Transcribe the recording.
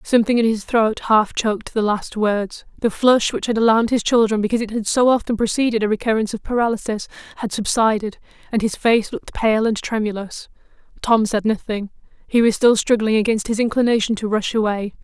Something in his throat half-choked the last words. The flush which had alarmed his children because it had so often preceded a recurrence of paralysis had subsided, and his face looked pale and tremulous. Tom said nothing. He was still struggling against his inclination to rush away.